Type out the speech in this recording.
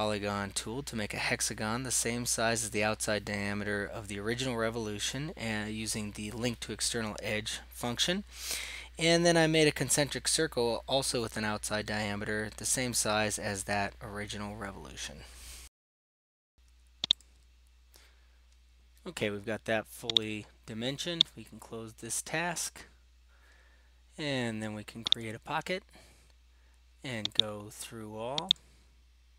polygon tool to make a hexagon the same size as the outside diameter of the original revolution, and using the link to external edge function. And then I made a concentric circle also with an outside diameter the same size as that original revolution. Okay, we've got that fully dimensioned. We can close this task, and then we can create a pocket and go through all.